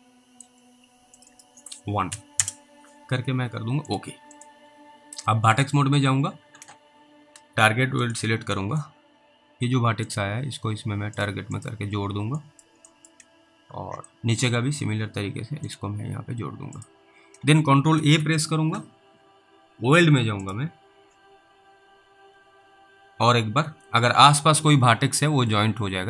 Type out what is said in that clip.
1 करके मैं कर दूंगा ओके। अब वर्टेक्स मोड में जाऊंगा, टारगेट वर्ल्ड सिलेक्ट करूंगा, ये जो वर्टेक्स आया है इसको इसमें मैं टारगेट में करके जोड़ दूंगा और नीचे का भी सिमिलर तरीके से इसको मैं यहाँ पे जोड़ दूंगा। देन कंट्रोल ए प्रेस करूंगा, वर्ल्ड में जाऊंगा मैं और एक बार अगर आसपास कोई वर्टेक्स है वो जॉइंट हो जाएगा।